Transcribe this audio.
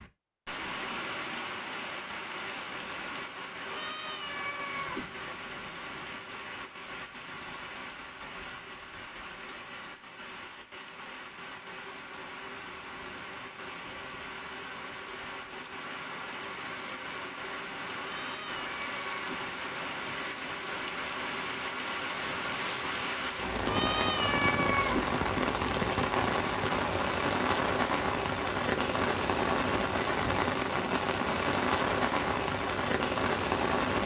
(no speech)